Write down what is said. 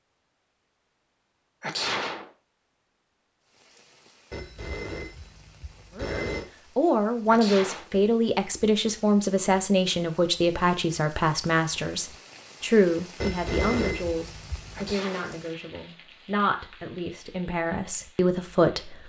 Murder? Or one of those fatally expeditious forms of assassination of which the Apaches are past masters. True, he had the Umbra jewels, but they were not negotiable. Not, at least, in Paris. With a foot,